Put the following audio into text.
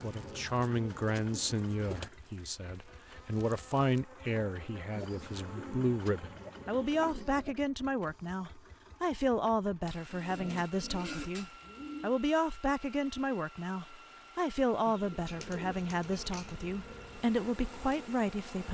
What a charming Grand Seigneur, he said, and what a fine air he had with his blue ribbon. I will be off back again to my work now. I feel all the better for having had this talk with you. I will be off back again to my work now. I feel all the better for having had this talk with you, and it will be quite right if they